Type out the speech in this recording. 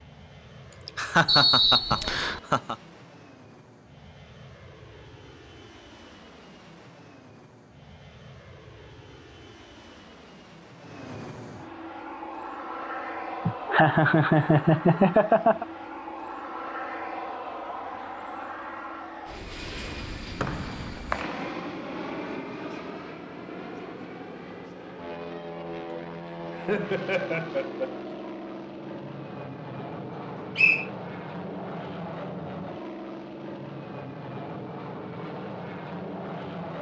(no speech)